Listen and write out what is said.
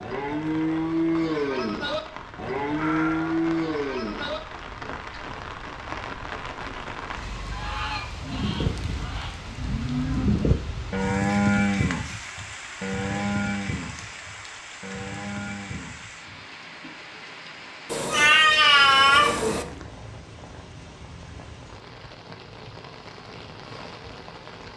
(no speech)